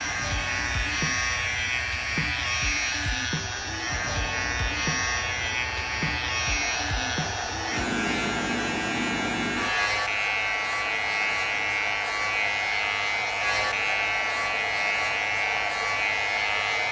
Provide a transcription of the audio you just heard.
(no speech)